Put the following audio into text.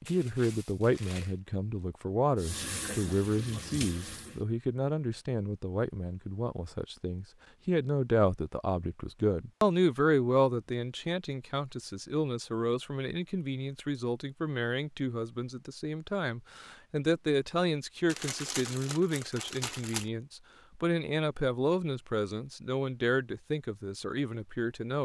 He had heard that the white man had come to look for waters, for rivers and seas. Though he could not understand what the white man could want with such things, he had no doubt that the object was good. All knew very well that the enchanting countess's illness arose from an inconvenience resulting from marrying 2 husbands at the same time, and that the Italian's cure consisted in removing such inconvenience. But in Anna Pavlovna's presence, no one dared to think of this or even appear to know.